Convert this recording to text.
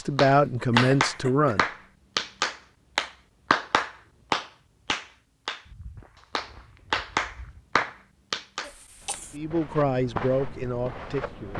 about and commenced to run. Feeble cries broke inarticulate.